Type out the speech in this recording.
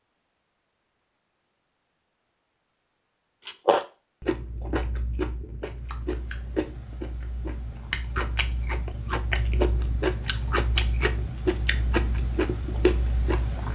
(no speech)